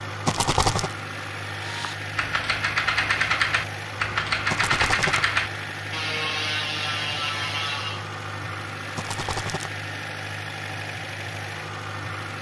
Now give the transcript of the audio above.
(no speech)